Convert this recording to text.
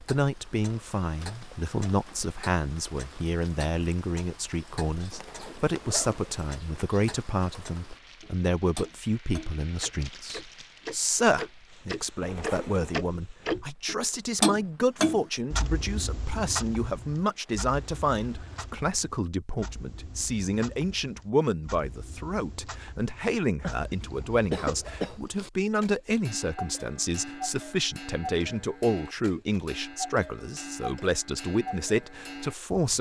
The night being fine, little knots of hands were here and there lingering at street corners, but it was supper time with the greater part of them, and there were but few people in the streets. "Sir," explained that worthy woman, "I trust it is my good fortune to produce a person you have much desired to find. Classical deportment, seizing an ancient woman by the throat and hailing her into a dwelling house would have been under any circumstances sufficient temptation to all true English stragglers, so blessed as to witness it, to force